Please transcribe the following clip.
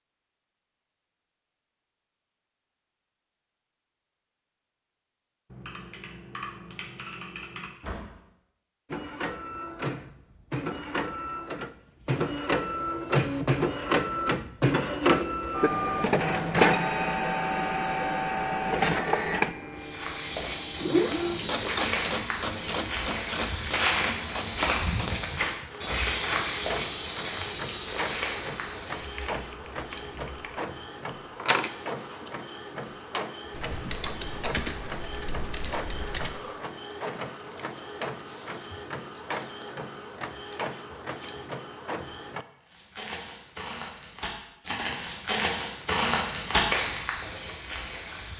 (no speech)